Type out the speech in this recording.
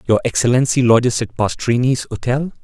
Your Excellency Lodges at Pastrini's Hotel?